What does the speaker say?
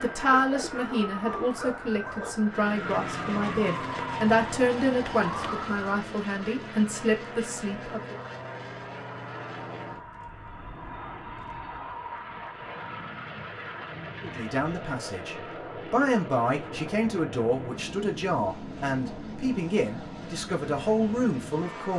The tireless Mahina had also collected some dry grass for my bed, and I turned in at once with my rifle handy and slept the sleep of it. Down the passage. By and by she came to a door which stood ajar, and, peeping in, discovered a whole room full of corn.